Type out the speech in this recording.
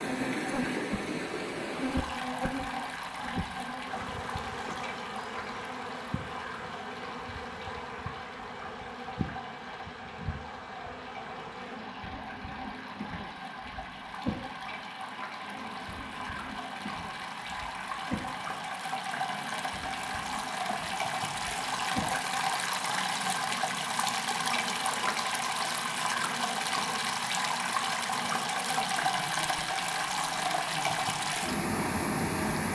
(no speech)